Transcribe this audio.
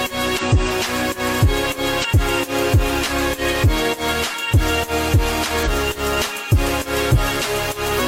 (no speech)